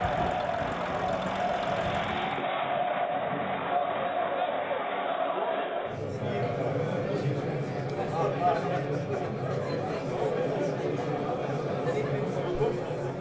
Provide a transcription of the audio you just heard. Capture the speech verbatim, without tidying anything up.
(no speech)